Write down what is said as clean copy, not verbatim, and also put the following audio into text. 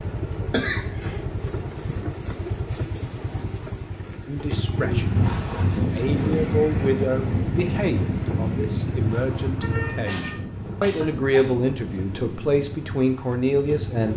Indiscretion is amiable behaviour on this emergent occasion. Quite an agreeable interview took place between Cornelius and